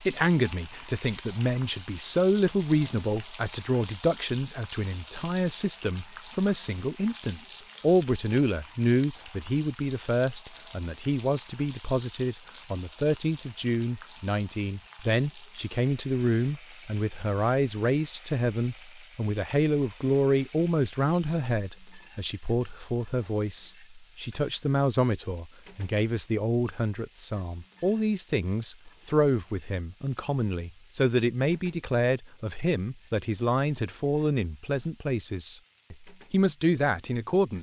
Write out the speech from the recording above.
It angered me to think that men should be so little reasonable as to draw deductions as to an entire system from a single instance. All Britannula knew that he would be the first, and that he was to be deposited on the 13th of June, 19. Then she came into the room, and with her eyes raised to heaven, and with a halo of glory almost round her head, as she poured forth her voice, she touched the mausometor and gave us the old 100th Psalm. All these things throve with him uncommonly, so that it may be declared of him that his lines had fallen in pleasant places. He must do that in accordance